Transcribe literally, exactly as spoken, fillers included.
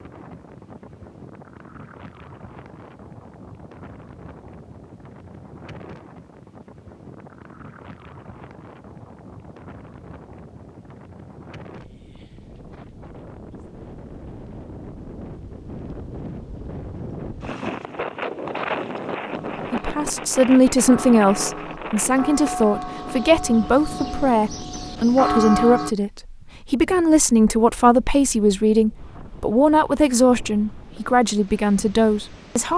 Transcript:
Passed suddenly to something else, and sank into thought, forgetting both the prayer and what had interrupted it. He began listening to what Father Pacey was reading, but worn out with exhaustion, he gradually began to doze. His heart